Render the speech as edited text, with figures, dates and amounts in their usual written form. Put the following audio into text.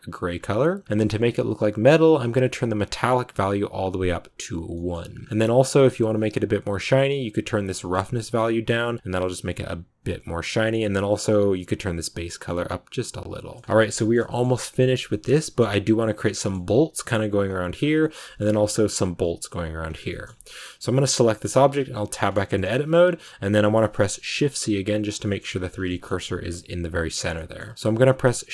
a gray color. And then to make it look like metal, I'm going to turn the metallic value all the way up to 1. And then also, if you want to make it a bit more shiny, you could turn this roughness value down, and that'll just make it a bit more shiny. And then also you could turn this base color up just a little. All right, so we are almost finished with this, but I do want to create some bolts kind of going around here, and then also some bolts going around here. So I'm going to select this object, and I'll tab back into edit mode, and then I want to press Shift C again just to make sure the 3D cursor is in the very center there. So I'm going to press